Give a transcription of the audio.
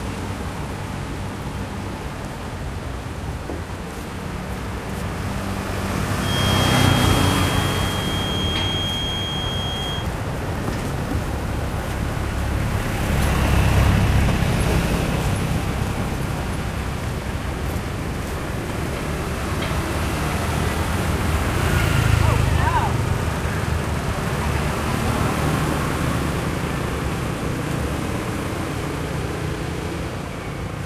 (no speech)